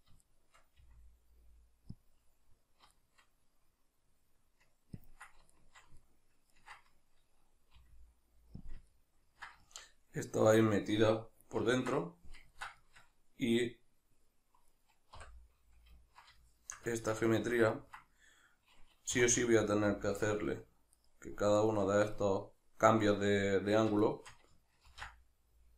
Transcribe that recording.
Esta va a ir metida por dentro y esta geometría sí o sí voy a tener que hacerle que cada uno de estos cambios de ángulo